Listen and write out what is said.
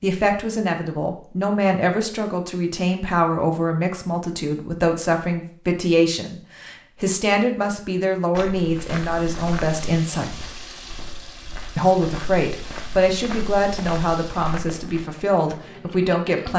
The effect was inevitable. No man ever struggled to retain power over a mixed multitude without suffering vitiation. His standard must be their lower needs and not his own best insight. Hold with afraid, but I should be glad to know how the promise is to be fulfilled if we don't get plenty